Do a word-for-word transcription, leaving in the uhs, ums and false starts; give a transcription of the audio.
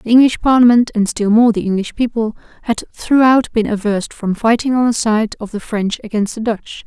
The English Parliament, and still more the English people, had throughout been averse from fighting on the side of the French against the Dutch,